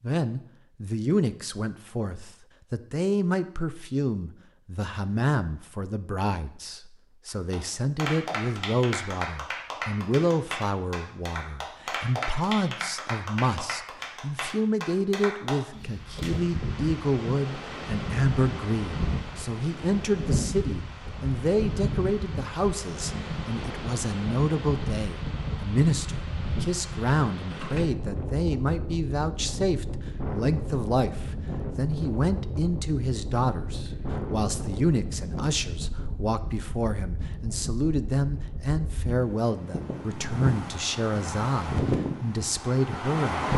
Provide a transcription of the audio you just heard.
Then the eunuchs went forth, that they might perfume the hammam for the brides. So they scented it with rose water and willow flower water and pods of musk, and fumigated it with kakili, eaglewood, and ambergris. So he entered the city, and they decorated the houses, and it was a notable day. The minister kissed ground and prayed that they might be vouchsafed length of life. Then he went into his daughters, whilst the eunuchs and ushers walked before him and saluted them and farewelled them, returned to Sherazad and displayed her